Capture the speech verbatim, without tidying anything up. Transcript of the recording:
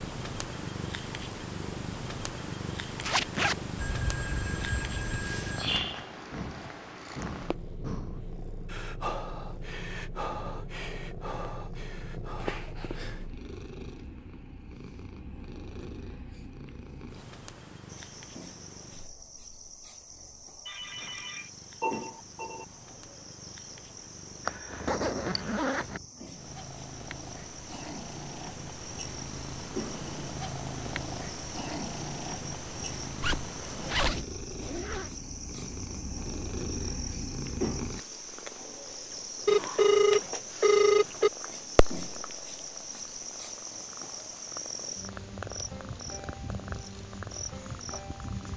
(no speech)